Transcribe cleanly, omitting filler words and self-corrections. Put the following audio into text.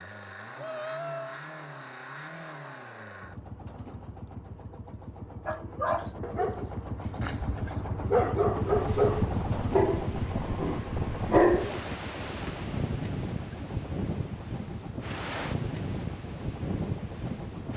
(no speech)